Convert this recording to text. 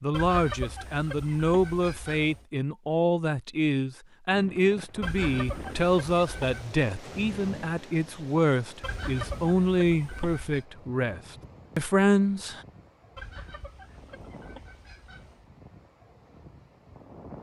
the largest and the nobler faith in all that is and is to be, tells us that death, even at its worst, is only perfect rest. My friends,